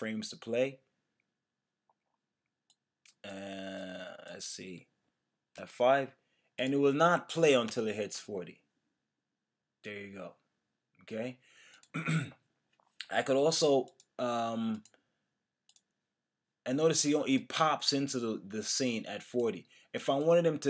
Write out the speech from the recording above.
frames to play. Let's see, F5, and it will not play until it hits 40. There you go. Okay. I could also and notice he pops into the scene at 40. If I wanted him to